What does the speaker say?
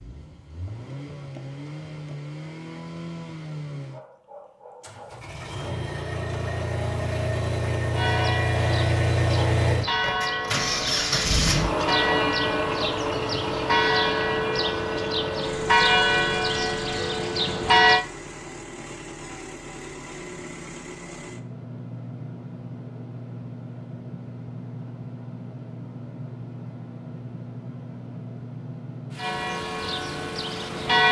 (no speech)